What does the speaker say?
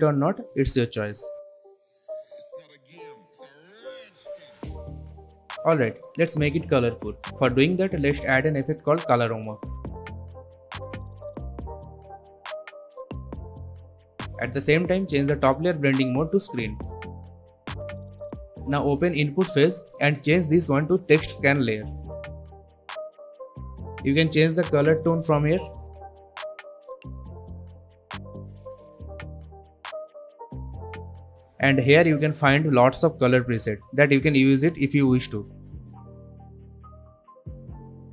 or not, it's your choice. Alright, let's make it colorful. For doing that, let's add an effect called Coloroma. At the same time, change the top layer blending mode to screen. Now open input phase and change this one to text scan layer. You can change the color tone from here. And here you can find lots of color preset that you can use it if you wish to.